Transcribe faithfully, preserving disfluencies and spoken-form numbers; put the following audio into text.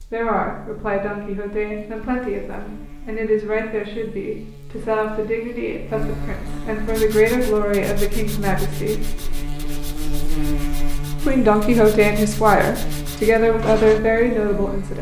There are, replied Don Quixote, and plenty of them, and it is right there should be, to set off the dignity of the prince, and for the greater glory of the king's majesty. Between Don Quixote and his squire, together with other very notable incidents.